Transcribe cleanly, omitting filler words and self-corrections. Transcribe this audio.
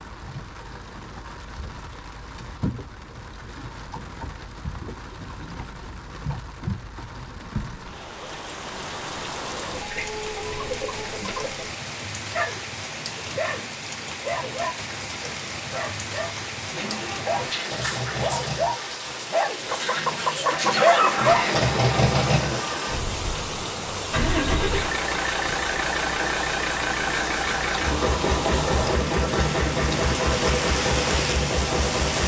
(no speech)